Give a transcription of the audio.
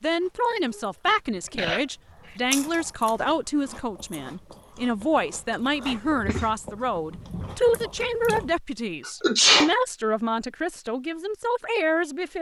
Then, throwing himself back in his carriage, Danglars called out to his coachman, in a voice that might be heard across the road, "To the Chamber of Deputies! The Master of Monte Cristo gives himself airs befitting